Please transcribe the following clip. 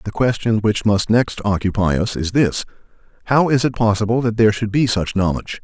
The question which must next occupy us is this: how is it possible that there should be such knowledge?